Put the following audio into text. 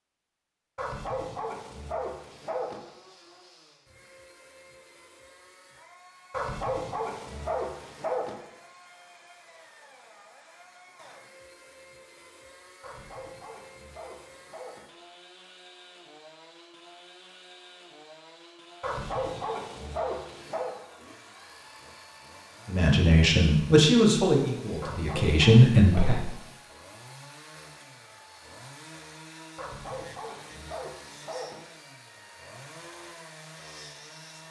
Imagination, but she was fully equal to the occasion and